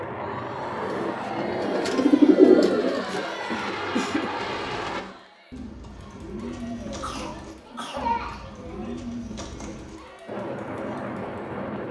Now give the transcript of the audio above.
(no speech)